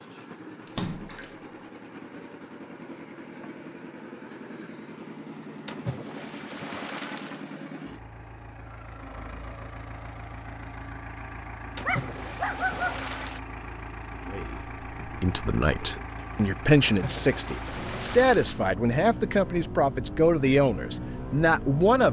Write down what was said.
Into the night. And your pension at 60. Satisfied when half the company's profits go to the owners. Not one of